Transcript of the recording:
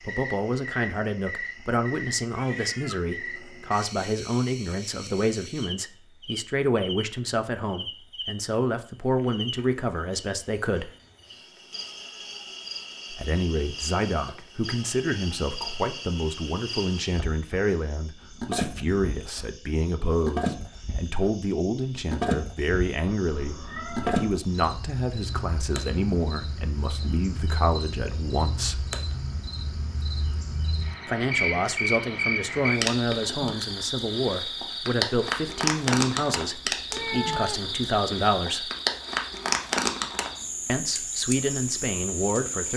Popopo was a kind-hearted Knook, but on witnessing all this misery, caused by his own ignorance of the ways of humans, he straightway wished himself at home, and so left the poor women to recover as best they could. At any rate, Zidoc, who considered himself quite the most wonderful enchanter in Fairyland, was furious at being opposed, and told the old enchanter very angrily that he was not to have his classes any more and must leave the college at once. Financial loss resulting from destroying one another's homes in the Civil War would have built 15 million houses, each costing $2,000. France, Sweden, and Spain warred for